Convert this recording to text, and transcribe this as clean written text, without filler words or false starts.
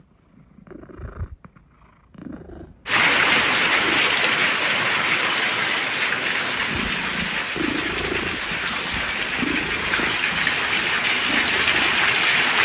(no speech)